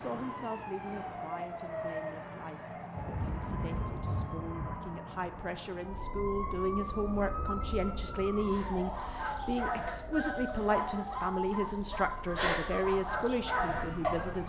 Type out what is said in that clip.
saw himself leading a quiet and blameless life, walking sedately to school, working at high pressure in school, doing his homework conscientiously in the evening, being exquisitely polite to his family, his instructors, and the various foolish people who visited